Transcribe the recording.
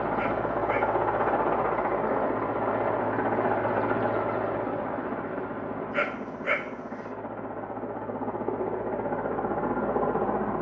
(no speech)